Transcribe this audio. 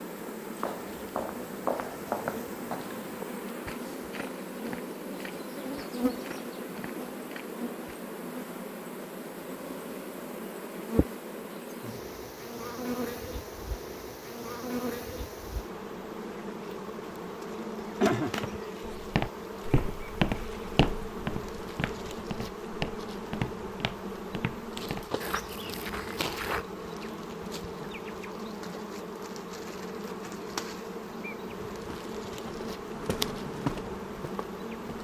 (no speech)